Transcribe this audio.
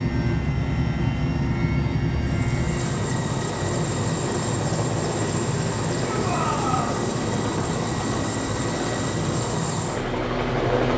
(no speech)